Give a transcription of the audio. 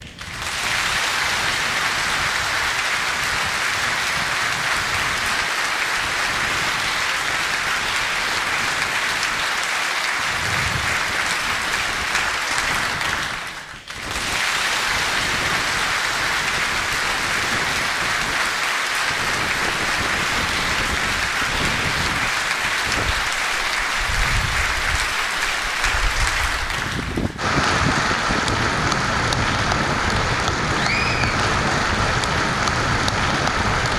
(no speech)